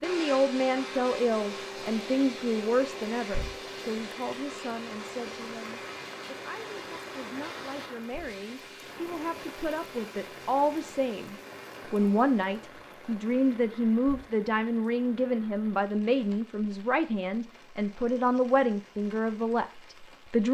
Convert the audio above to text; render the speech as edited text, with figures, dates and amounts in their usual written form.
Then the old man fell ill, and things grew worse than ever. So he called his son and said to him, "If Eisenach does not like your marrying, he will have to put up with it all the same." When one night he dreamed that he moved the diamond ring given him by the maiden from his right hand and put it on the wedding finger of the left.